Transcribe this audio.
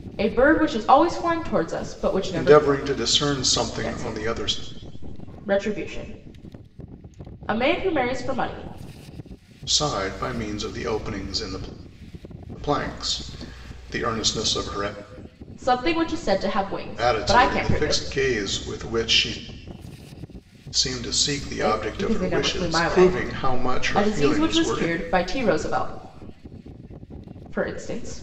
A bird which is always flying towards us, but which never... Endeavoring to discern something on the others. Retribution. A man who marries for money. Side by means of the openings in the planks. The earnestness of her... Something which is said to have wings, attitude, but I can't predict. The fixed gaze with which she seemed to seek the object of her wishes, proving how much her feelings were... A disease which was cured by T. Roosevelt, for instance.